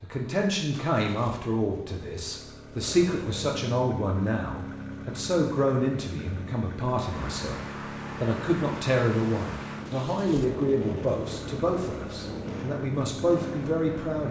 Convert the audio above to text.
The contention came, after all, to this. The secret was such an old one now, had so grown into me and become a part of myself, that I could not tear it away. A highly agreeable boast to both of us, and that we must both be very proud